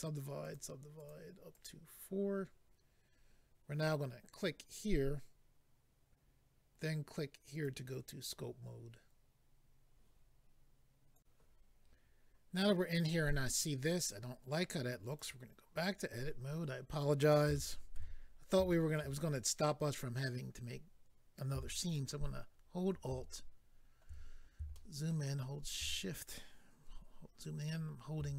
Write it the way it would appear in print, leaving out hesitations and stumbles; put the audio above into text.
subdivide up to 4. We're now going to click here, then click here to go to scope mode. Now that we're in here and I see this, I don't like how that looks. We're going to go back to edit mode. I apologize. I thought it was going to stop us from having to make another scene. So I'm going to hold Alt, zoom in, hold Shift, zoom in, I'm holding